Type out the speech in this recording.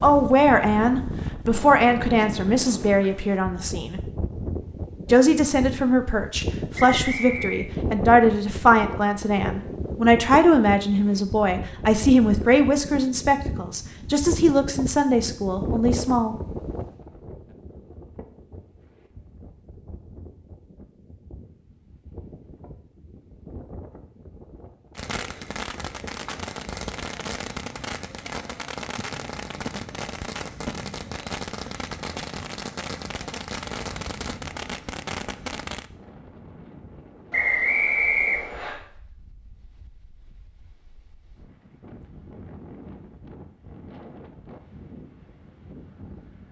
"Oh, where, Anne?" Before Anne could answer, Mrs. Barry appeared on the scene. Josie descended from her perch, flushed with victory, and darted a defiant glance at Anne. "When I try to imagine him as a boy, I see him with gray whiskers and spectacles, just as he looks in Sunday school, only small."